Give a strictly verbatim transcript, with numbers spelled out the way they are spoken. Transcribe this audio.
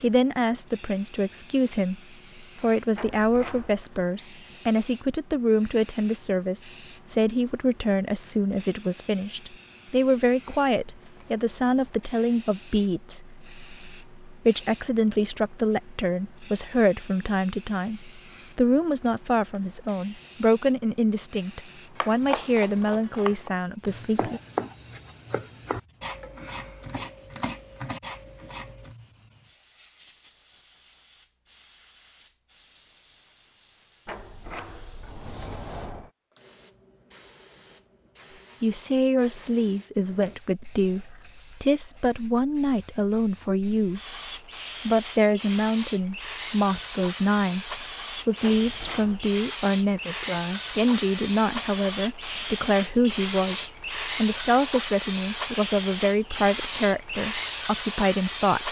He then asked the Prince to excuse him, for it was the hour for vespers, and as he quitted the room to attend the service, said he would return as soon as it was finished. They were very quiet, yet the sound of the telling of beads, which accidentally struck the lectern, was heard from time to time. The room was not far from his own. Broken and indistinct, one might hear the melancholy sound of the sleepy You say your sleeve is wet with dew, 'Tis but one night alone for you. But there's a mountain, Moscow's nigh, Whose leaves from dew are never dry. Genji did not, however, declare who he was, and the style of his retinue was of a very private character, occupied in thought.